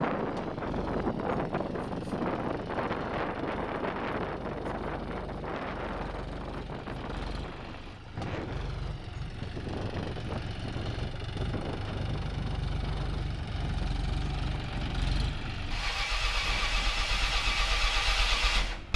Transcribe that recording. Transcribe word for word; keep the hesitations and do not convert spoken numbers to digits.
(no speech)